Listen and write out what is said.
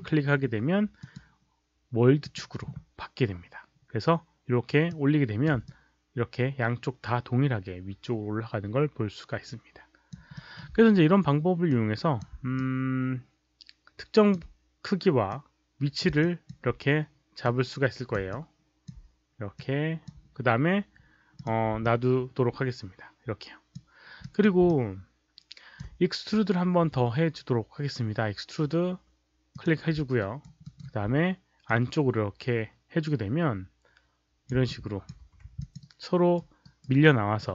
클릭하게 되면 월드 축으로 받게 됩니다. 그래서 이렇게 올리게 되면 이렇게 양쪽 다 동일하게 위쪽으로 올라가는 걸 볼 수가 있습니다. 그래서 이제 이런 방법을 이용해서 특정 크기와 위치를 이렇게 잡을 수가 있을 거예요. 이렇게 그 다음에 놔두도록 하겠습니다. 이렇게요. 그리고 익스트루드를 한번 더 해주도록 하겠습니다. 익스트루드 클릭해주고요. 그 다음에 안쪽으로 이렇게 해주게 되면 이런 식으로 서로 밀려 나와서